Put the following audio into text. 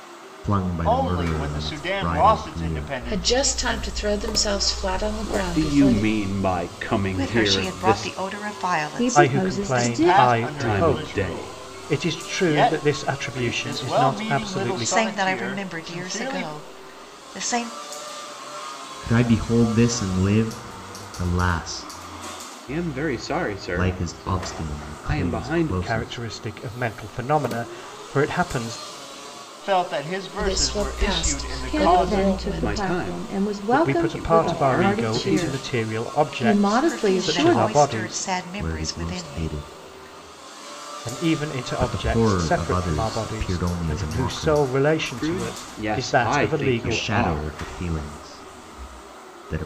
flung by only when the Sudan lost its independence, had just time to throw themselves flat on the ground. What do you mean by coming with here? With her she had brought the odor of violence. I who complain, time of day. It is true that this attribution is not absolutely the same that I remembered years ago. The same. Could I behold this and live? Alas. I am very sorry, sir. Life is obstinate. I am behind a characteristic of mental phenomena, for it happens. Felt that his verses were issued in the cause of my time, and was welcomed. We put a part of our ego into material objects, such as our bodies, sad memories within me. And even into objects separate from our bodies, and whose sole relation to us is that of a legal shadow of the feelings that